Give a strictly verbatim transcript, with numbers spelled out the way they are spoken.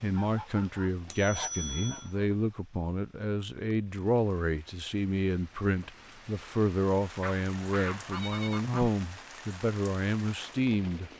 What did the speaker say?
In my country of Gascony they look upon it as a drollery to see me in print. The further off I am read from my own home, the better I am esteemed.